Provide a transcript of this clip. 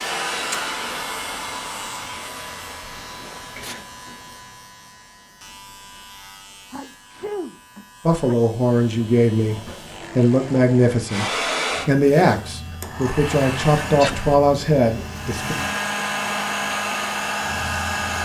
Buffalo horns you gave me, and looked magnificent, and the axe with which I chopped off Twala's head is